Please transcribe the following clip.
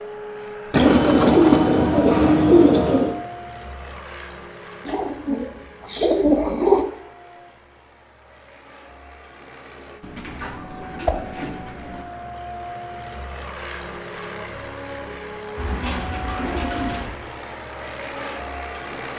(no speech)